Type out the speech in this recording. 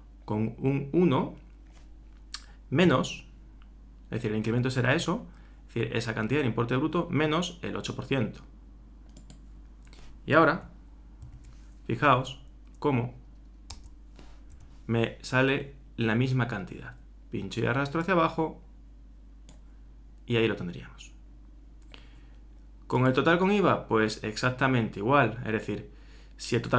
con un 1 menos, es decir, el incremento será eso, es decir, esa cantidad del importe bruto menos el 8%. Y ahora, fijaos cómo me sale la misma cantidad. Pincho y arrastro hacia abajo y ahí lo tendríamos. Con el total con IVA, pues exactamente igual, es decir, si el total